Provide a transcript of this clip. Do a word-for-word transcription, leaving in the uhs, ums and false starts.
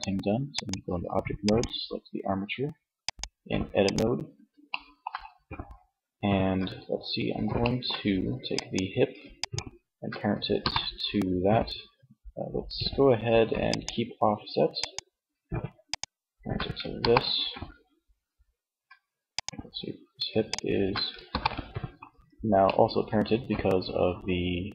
thing done. So I'm going to go into object mode, select the armature, in edit mode, and let's see, I'm going to take the hip and parent it to that. Uh, let's go ahead and keep offset, parent it to this. Let's see, this hip is now also parented because of the